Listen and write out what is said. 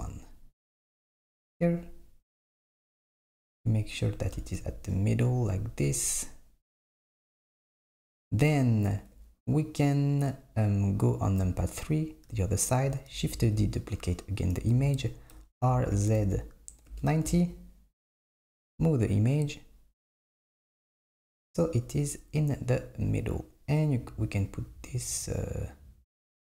one. Here, make sure that it is at the middle like this. Then we can go on numpad 3, the other side, Shift D, duplicate again the image, RZ90, move the image so it is in the middle, and we can put this